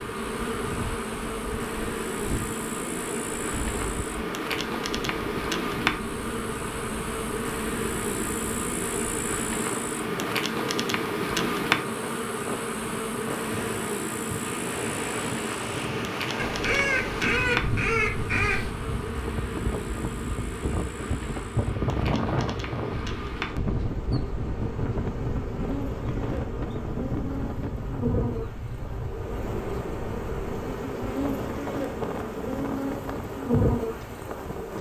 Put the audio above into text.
(no speech)